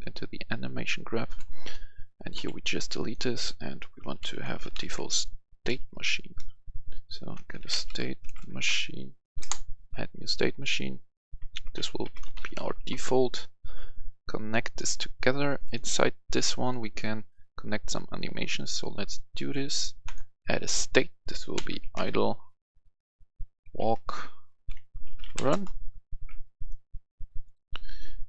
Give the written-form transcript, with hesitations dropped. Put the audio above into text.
into the animation graph, and here we just delete this, and we want to have a default state machine. So get a state machine, add new state machine. This will be our default. Connect this together. Inside this one we can connect some animations, so let's do this. Add a state. This will be idle, walk, run.